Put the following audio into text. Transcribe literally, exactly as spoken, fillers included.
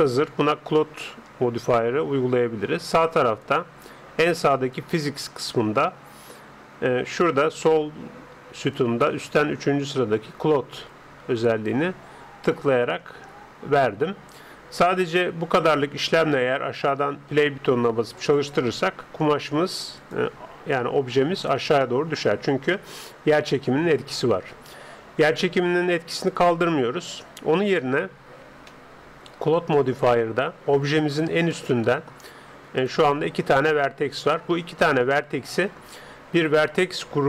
hazır. Buna Cloud modifier'ı uygulayabiliriz. Sağ tarafta en sağdaki Physics kısmında e, şurada sol sütunda üstten üçüncü sıradaki Cloud özelliğini tıklayarak verdim. Sadece bu kadarlık işlemle eğer aşağıdan play butonuna basıp çalıştırırsak kumaşımız e, yani objemiz aşağıya doğru düşer. Çünkü yer çekiminin etkisi var. Yer çekiminin etkisini kaldırmıyoruz. Onun yerine Cloud Modifier'da objemizin en üstünde e, şu anda iki tane vertex var. Bu iki tane vertex'i bir vertex grubu